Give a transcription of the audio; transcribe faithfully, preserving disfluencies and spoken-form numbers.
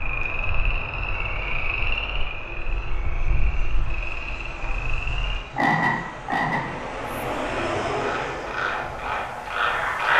(no speech)